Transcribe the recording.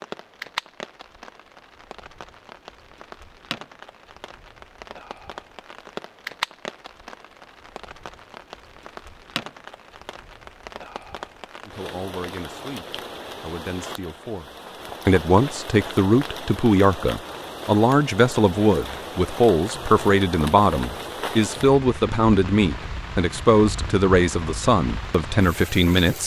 Until all were again asleep, I would then steal forth, and at once take the route to Puliarca. A large vessel of wood, with holes perforated in the bottom, is filled with the pounded meat and exposed to the rays of the sun. Of 10 or 15 minutes,